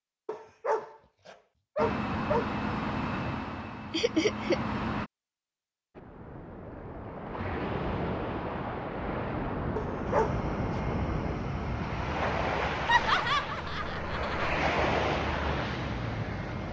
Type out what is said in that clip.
(no speech)